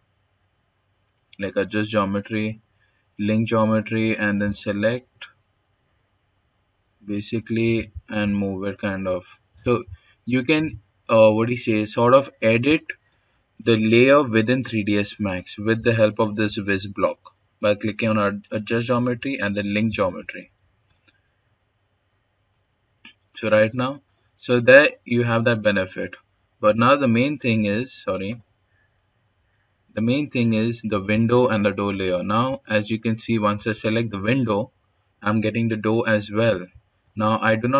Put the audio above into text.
like adjust geometry, link geometry, and then select basically and move it kind of. So you can sort of edit the layer within 3ds Max with the help of this Viz block by clicking on adjust geometry and then link geometry. So right now, so there you have that benefit. But now the main thing is, the window and the door layer. Now as you can see, once I select the window, I'm getting the door as well. Now I do not